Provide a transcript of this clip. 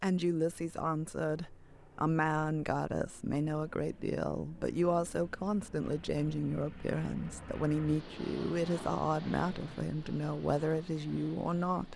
And Ulysses answered, "A man, goddess, may know a great deal, but you are so constantly changing your appearance that when he meets you, it is a hard matter for him to know whether it is you or not."